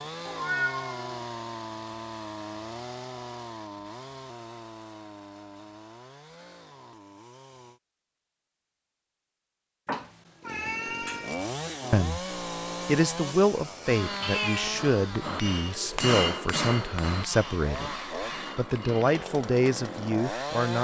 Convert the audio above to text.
It is the will of fate that we should be still for some time separated, but the delightful days of youth are not